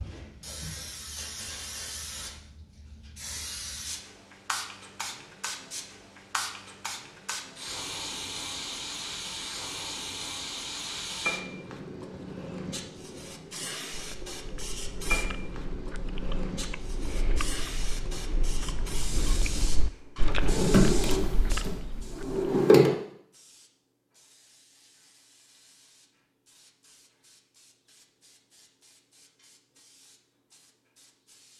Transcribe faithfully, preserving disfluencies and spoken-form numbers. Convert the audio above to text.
(no speech)